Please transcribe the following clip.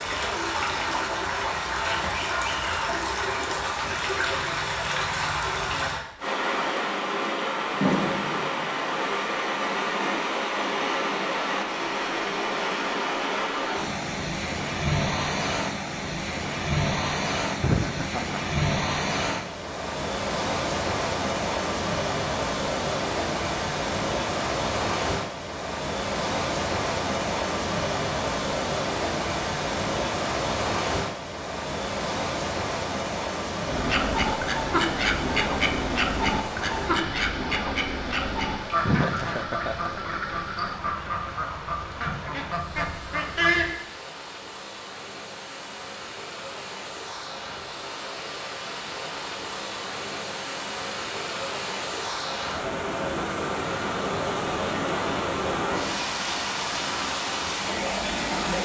(no speech)